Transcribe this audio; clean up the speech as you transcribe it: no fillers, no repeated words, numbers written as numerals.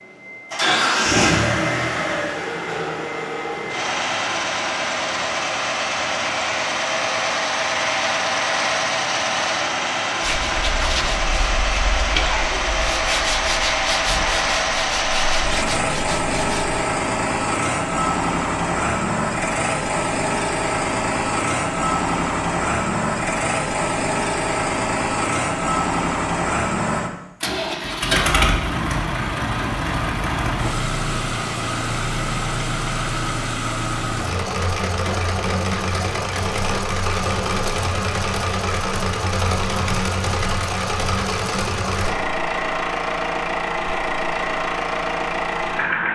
(no speech)